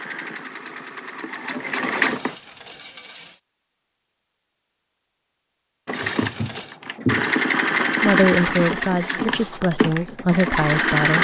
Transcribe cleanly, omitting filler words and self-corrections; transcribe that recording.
Mother implored God's richest blessings on her pious daughter.